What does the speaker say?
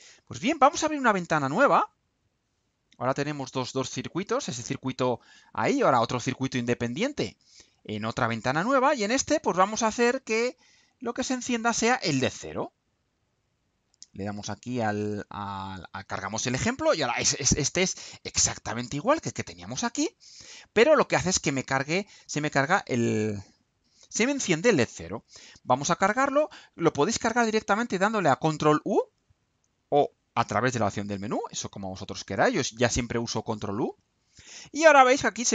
Pues bien, vamos a abrir una ventana nueva. Ahora tenemos dos circuitos, ese circuito ahí, ahora otro circuito independiente en otra ventana nueva. Y en este, pues vamos a hacer que lo que se encienda sea el de 0. Le damos aquí cargamos el ejemplo y ahora este es exactamente igual que el que teníamos aquí, pero lo que hace es que se me enciende el LED 0. Vamos a cargarlo, lo podéis cargar directamente dándole a Control U o a través de la opción del menú, eso como vosotros queráis, yo ya siempre uso Control U. Y ahora veis que aquí